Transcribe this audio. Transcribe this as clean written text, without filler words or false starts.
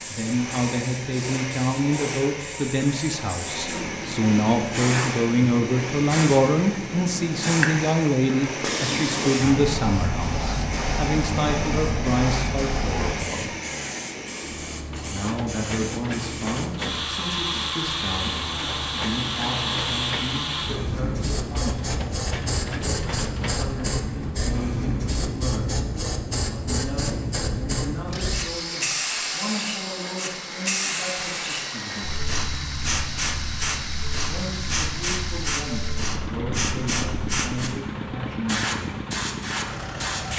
then how they had taken down the boat to Dempsey's house. Soon after, going over to Llangorren and seizing the young lady as she stood in the summer house, having stifled her cries by force. Now that her body is found, since it is discharged, he asks that he return to